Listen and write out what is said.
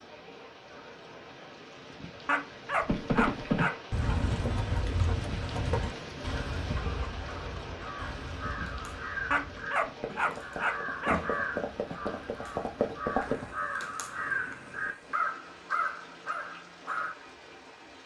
(no speech)